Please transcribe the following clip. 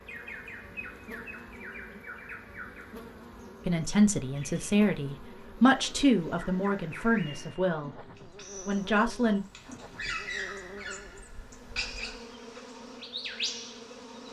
In intensity and sincerity, much too of the Morgan firmness of will. When Jocelyn